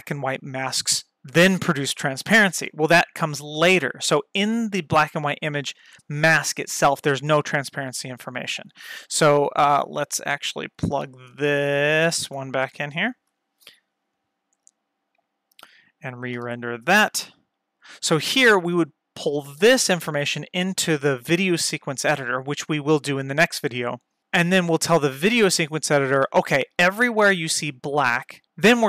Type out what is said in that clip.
and white masks then produce transparency. Well, that comes later. So in the black and white image mask itself, there's no transparency information. So let's actually plug this one back in here and re-render that. So here we would pull this information into the video sequence editor, which we will do in the next video. And then we'll tell the video sequence editor, okay, everywhere you see black, then we're